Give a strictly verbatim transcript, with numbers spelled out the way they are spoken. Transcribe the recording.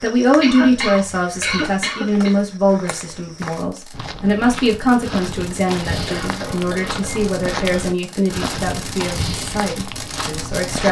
that we owe a duty to ourselves is confessed even in the most vulgar system of morals, and it must be of consequence to examine that duty in order to see whether it bears any affinity to that which we owe to society, or extract